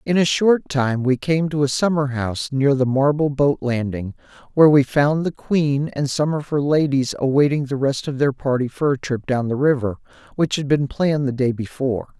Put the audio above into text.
In a short time we came to a summer house near the marble boat landing, where we found the Queen and some of her ladies awaiting the rest of their party for a trip down the river, which had been planned the day before.